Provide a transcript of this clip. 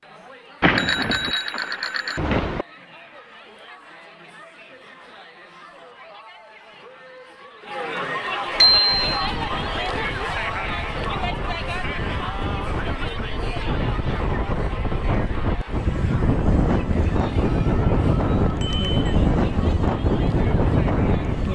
(no speech)